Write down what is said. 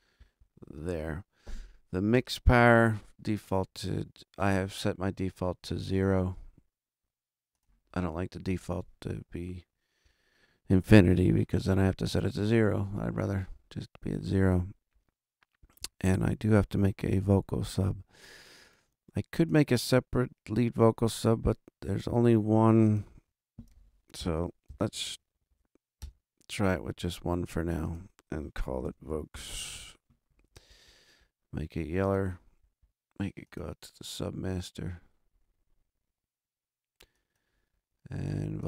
there. The mix power defaulted, I have set my default to 0. I don't like the default to be infinity because then I have to set it to 0. I'd rather just be at 0. And I do have to make a vocal sub. I could make a separate lead vocal sub, but there's only one. So let's try it with just one for now and call it Vocals. Make it yeller. Make it go out to the sub master. And